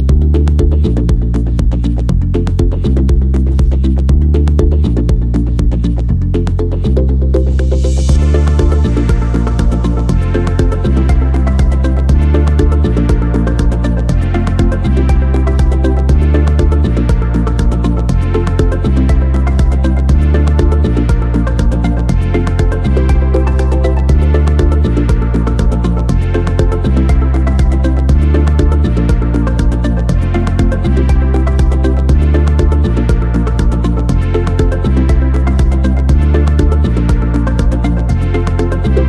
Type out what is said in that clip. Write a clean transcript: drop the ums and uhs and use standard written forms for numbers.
(no speech)